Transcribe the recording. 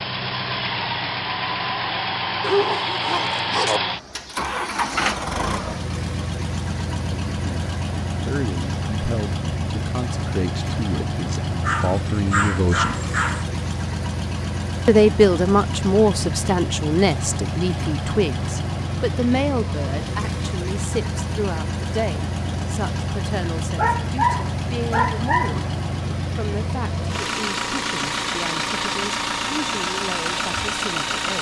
Turian, compelled to consecrate to it his faltering devotion. They build a much more substantial nest of leafy twigs, but the male bird actually sits throughout the day, such paternal sense of duty being removed from the fact that these pigeons, the Antipodes, usually lay but a single egg.